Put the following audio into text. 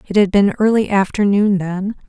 It had been early afternoon then,